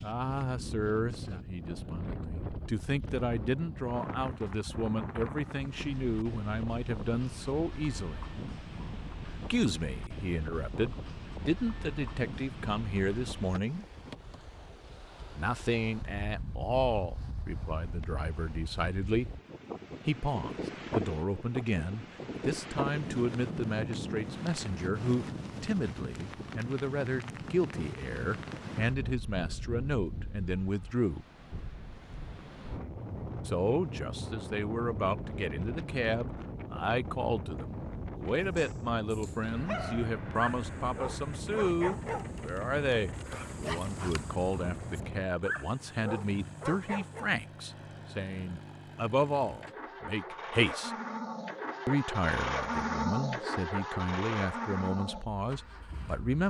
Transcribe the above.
"Ah, sir," said he despondently, "to think that I didn't draw out of this woman everything she knew when I might have done so easily." "Excuse me," he interrupted. "Didn't the detective come here this morning?" "Nothing at all," replied the driver decidedly. He paused. The door opened again, this time to admit the magistrate's messenger, who timidly and with a rather guilty air handed his master a note and then withdrew. So, just as they were about to get into the cab, I called to them, "Wait a bit, my little friends. You have promised Papa some sous. Where are they?" The one who had called after the cab at once handed me 30 francs, saying, "Above all, make haste." "Retire, my good woman," said he kindly after a moment's pause. "But remember,